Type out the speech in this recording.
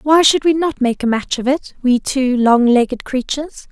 Why should we not make a match of it, we two long-legged creatures?